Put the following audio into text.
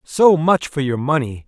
So much for your money.